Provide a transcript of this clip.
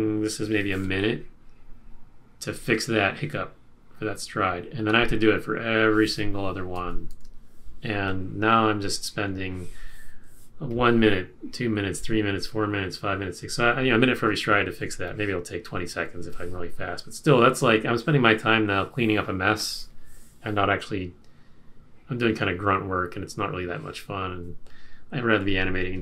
This is maybe a minute to fix that hiccup for that stride. And then I have to do it for every single other one. And now I'm just spending 1 minute, 2 minutes, 3 minutes, 4 minutes, 5 minutes, 6. So a minute for every stride to fix that. Maybe it'll take 20 seconds if I'm really fast. But still, that's like, I'm spending my time now cleaning up a mess and not actually, I'm doing kind of grunt work, and it's not really that much fun. And I'd rather be animating